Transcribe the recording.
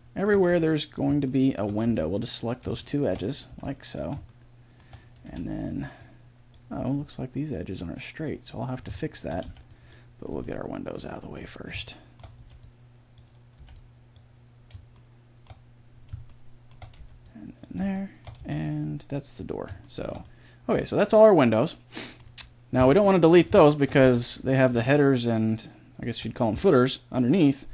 Everywhere there's going to be a window, we'll just select those two edges, like so. And then, oh, looks like these edges aren't straight, so I'll have to fix that. But we'll get our windows out of the way first. And then there, and that's the door. So, okay, so that's all our windows. Now we don't want to delete those because they have the headers and I guess you'd call them footers underneath.